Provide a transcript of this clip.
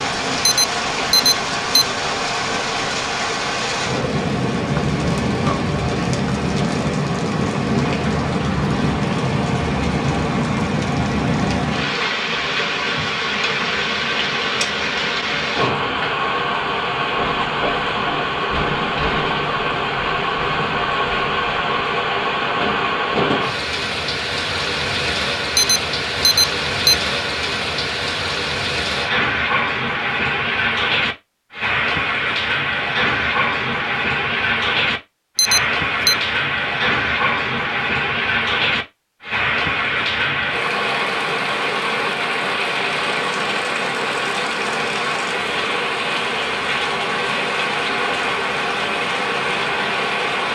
(no speech)